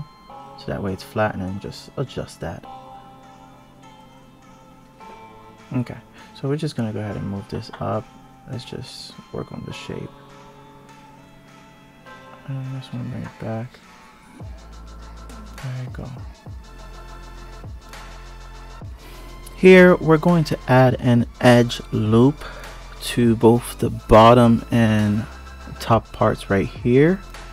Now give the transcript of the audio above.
So that way it's flat, and then just adjust that. Okay, so we're just gonna go ahead and move this up. Let's just work on the shape. And I just want to bring it back. There you go. Here we're going to add an edge loop to both the bottom and top parts right here.